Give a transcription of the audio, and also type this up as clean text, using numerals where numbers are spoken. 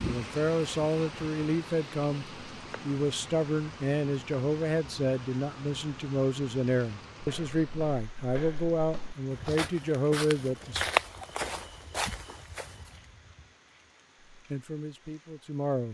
When Pharaoh saw that the relief had come, he was stubborn, and as Jehovah had said, did not listen to Moses and Aaron. Moses replied, I will go out and will pray to Jehovah and from his people tomorrow.